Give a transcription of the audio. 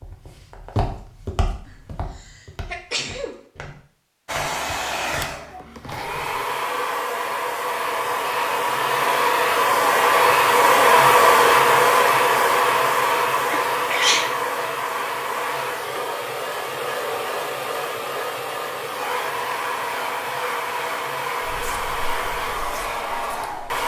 (no speech)